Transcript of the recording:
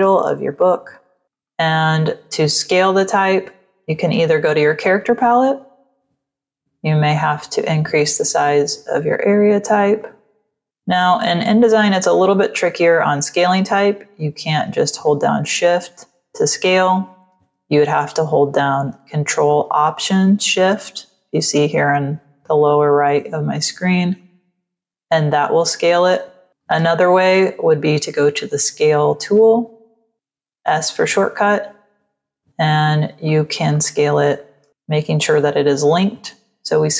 of your book. And to scale the type, you can either go to your character palette. You may have to increase the size of your area type. Now in InDesign, it's a little bit trickier on scaling type. You can't just hold down Shift to scale. You would have to hold down Control Option Shift. You see here in the lower right of my screen, and that will scale it. Another way would be to go to the Scale tool, S for shortcut, and you can scale it, making sure that it is linked. So we